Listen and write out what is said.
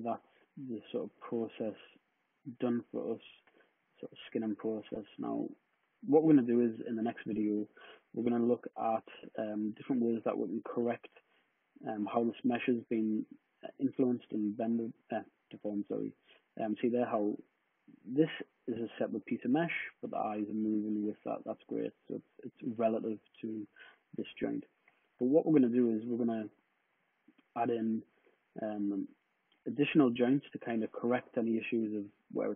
that's the sort of process done for us, sort of skinning process. Now, what we're going to do is, in the next video, we're going to look at different ways that we can correct how this mesh has been influenced and deformed. See there how this is a separate piece of mesh, but the eyes are moving with that. That's great. So it's relative to this joint. But what we're going to do is we're going to add in additional joints to kind of correct any issues of where